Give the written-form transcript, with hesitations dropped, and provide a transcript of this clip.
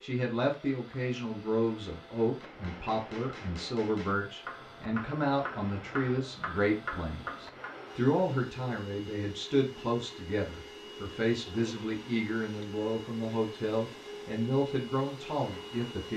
She had left the occasional groves of oak and poplar and silver birch and come out on the treeless Great Plains. Through all her tirade, they had stood close together, her face visibly eager in the glow from the hotel, and Milt had grown taller, yet the